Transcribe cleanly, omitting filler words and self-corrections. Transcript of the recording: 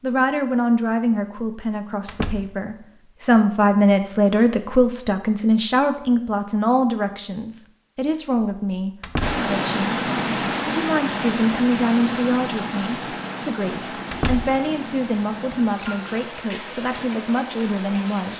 The rider went on driving her quill pen across the paper. Some 5 minutes later the quill stuck and sent a shower of ink blots in all directions. "It is wrong of me," said she. "Would you mind, Susan, coming down into the yard with me?" "It's agreed," and Fanny and Susan muffled him up in a great coat so that he looked much older than he was.